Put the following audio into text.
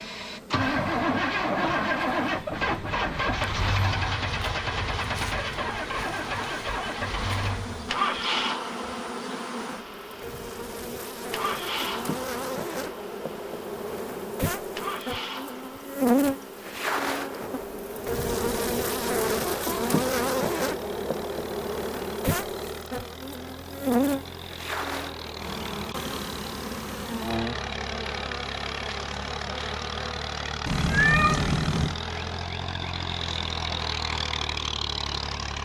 (no speech)